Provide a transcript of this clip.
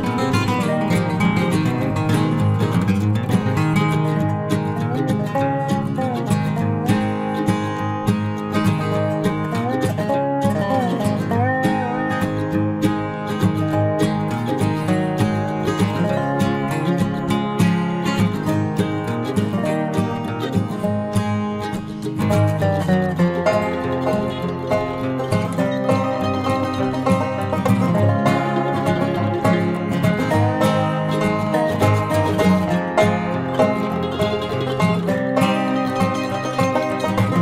(no speech)